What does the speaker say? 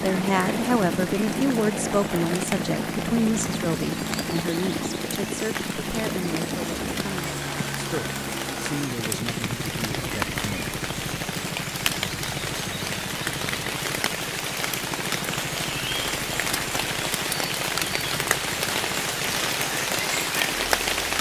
There had, however, been a few words spoken on the subject between Mrs. Roby and her niece, which had served to prepare Emily for what was coming. Still, seeing there was nothing to do with that tonight.